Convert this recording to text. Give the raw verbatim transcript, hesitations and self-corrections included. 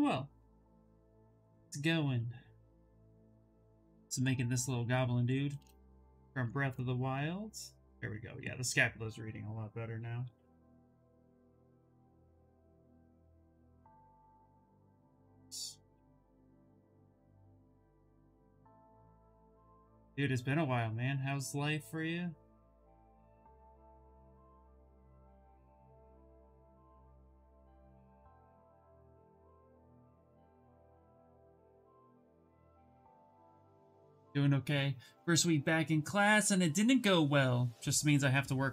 Well, let's go in. So making this little goblin dude from Breath of the Wild. There we go. Yeah, the scapula's reading a lot better now. Dude, it's been a while, man. How's life for you? Doing okay. First week back in class and it didn't go well. Just means I have to work